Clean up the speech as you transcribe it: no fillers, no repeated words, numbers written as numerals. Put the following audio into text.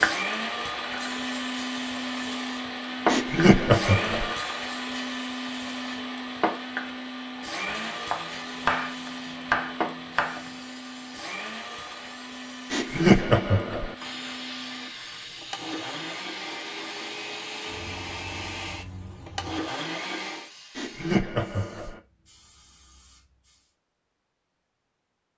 (no speech)